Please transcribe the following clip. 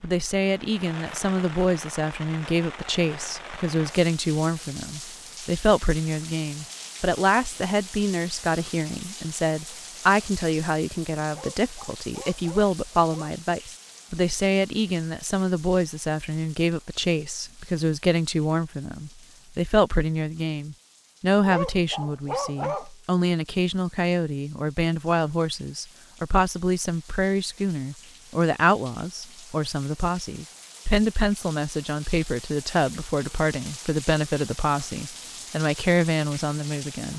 but they say at Egan that some of the boys this afternoon gave up the chase because it was getting too warm for them. They felt pretty near the game. But at last the head bee nurse got a hearing and said, "I can tell you how you can get out of the difficulty, if you will but follow my advice." But they say at Egan that some of the boys this afternoon gave up the chase because it was getting too warm for them. They felt pretty near the game. No habitation would we see, only an occasional coyote or a band of wild horses, or possibly some prairie schooner, or the outlaws, or some of the posse. Penned a pencil message on paper to the tub before departing for the benefit of the posse, and my caravan was on the move again.